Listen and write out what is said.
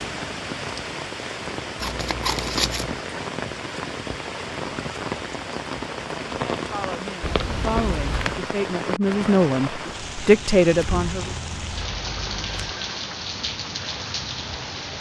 Following the statement of Mrs. Nolan, dictated upon her